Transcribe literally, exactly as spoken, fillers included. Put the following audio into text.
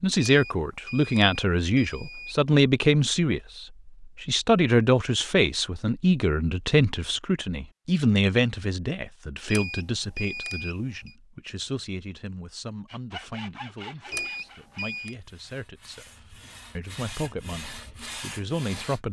Missus Eyrecourt, looking at her as usual, suddenly became serious. She studied her daughter's face with an eager and attentive scrutiny. Even the event of his death had failed to dissipate the delusion which associated him with some undefined evil influence that might yet assert itself. Out of my pocket money, which was only threepence